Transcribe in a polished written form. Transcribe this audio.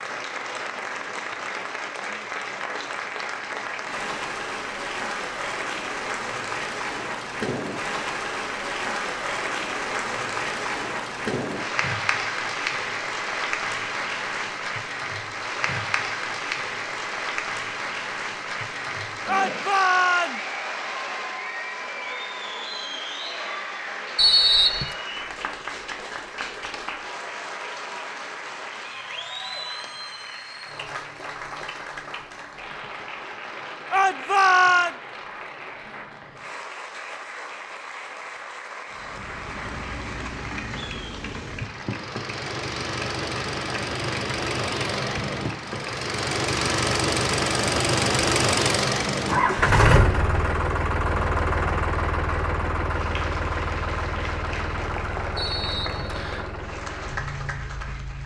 (no speech)